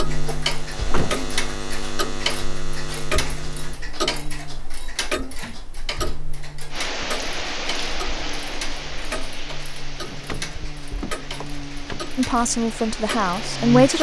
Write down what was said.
Passing in front of the house and waited